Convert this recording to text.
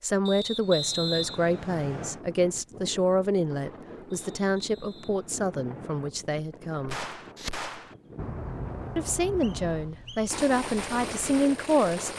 Somewhere to the west on those grey plains, against the shore of an inlet, was the township of Port Southern from which they had come. "I've seen them, Joan. They stood up and tried to sing in chorus,